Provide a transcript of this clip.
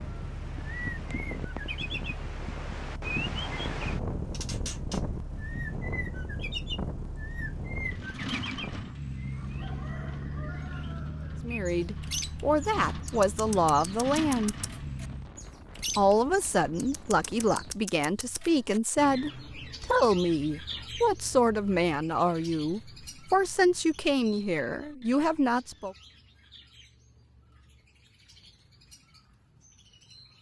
Married, for that was the law of the land. All of a sudden, Lucky Luck began to speak and said, "Tell me, what sort of man are you? For since you came here, you have not spoken."